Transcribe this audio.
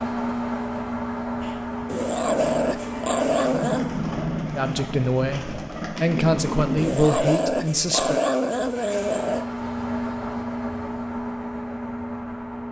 The object in the way, and consequently will hate and suspect.